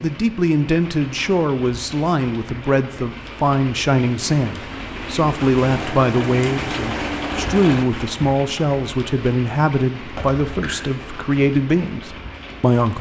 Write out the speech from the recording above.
The deeply indented shore was lined with a breadth of fine shining sand, softly lapped by the waves and strewn with the small shells which had been inhabited by the first of created beings. My uncle